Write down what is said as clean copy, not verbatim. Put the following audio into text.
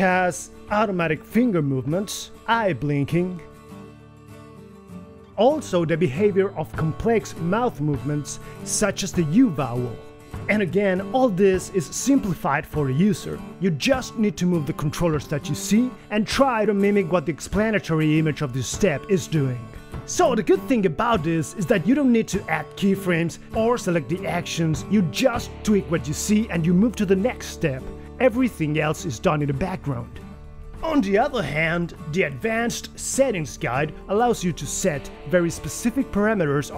has automatic finger movements, eye blinking. Also the behavior of complex mouth movements such as the U vowel. And again, all this is simplified for the user. You just need to move the controllers that you see and try to mimic what the explanatory image of this step is doing. So the good thing about this is that you don't need to add keyframes or select the actions, you just tweak what you see and you move to the next step. Everything else is done in the background. On the other hand, the Advanced Settings Guide allows you to set very specific parameters